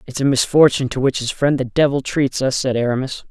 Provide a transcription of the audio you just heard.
"It's a misfortune to which his friend the devil treats us," said Aramis.